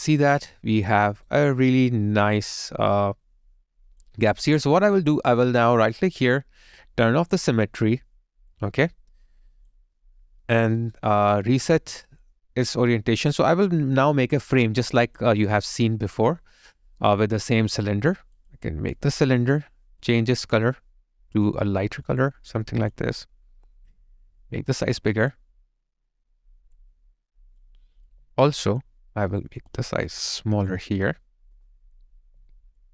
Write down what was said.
see that we have a really nice gaps here. So what I will do, I will now right click here, turn off the symmetry, okay, and reset its orientation. So I will now make a frame just like you have seen before with the same cylinder. I can make the cylinder, change its color to a lighter color, something like this. Make the size bigger. Also, I will make the size smaller here.